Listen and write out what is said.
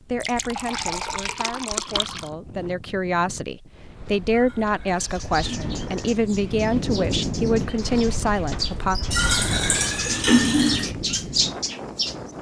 Their apprehensions were far more forcible than their curiosity. They dared not ask a question, and even began to wish he would continue silent upon